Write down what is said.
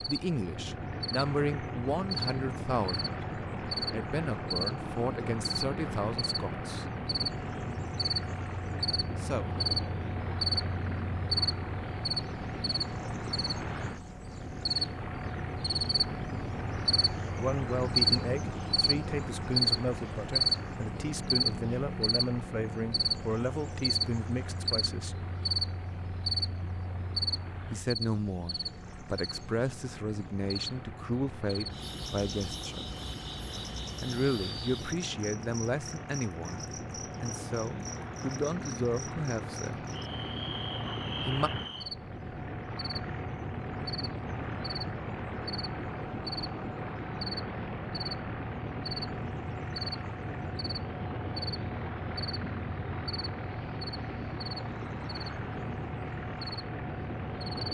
The English, numbering 100,000, at Bannockburn fought against 30,000 Scots. So, one well-beaten egg, 3 tablespoons of melted butter, and a teaspoon of vanilla or lemon flavoring, or a level teaspoon of mixed spices. He said no more, but expressed his resignation to cruel fate by a gesture. And really, you appreciate them less than anyone, and so you don't deserve to have them.